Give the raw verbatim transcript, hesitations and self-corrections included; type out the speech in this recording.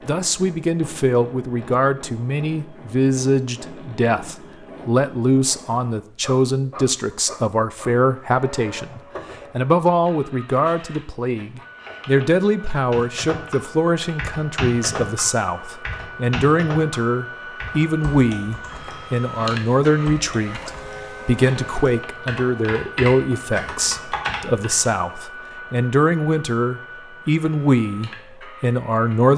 Thus we begin to feel with regard to many visaged death, let loose on the chosen districts of our fair habitation, and above all with regard to the plague. Their deadly power shook the flourishing countries of the south, and during winter even we, in our northern retreat, began to quake under their ill effects of the south, and during winter even we, in our northern